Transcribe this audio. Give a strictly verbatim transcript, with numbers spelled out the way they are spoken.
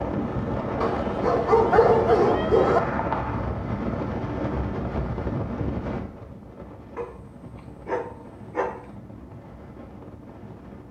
(no speech)